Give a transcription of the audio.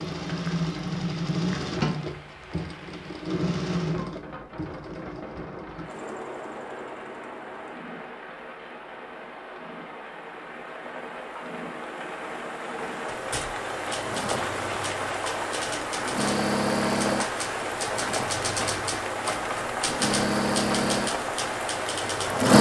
(no speech)